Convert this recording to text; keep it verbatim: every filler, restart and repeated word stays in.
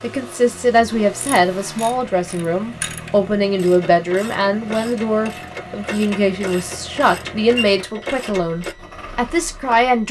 It consisted, as we have said, of a small dressing room opening into a bedroom, and when the door of communication was shut, the inmates were quite alone. At this cry, and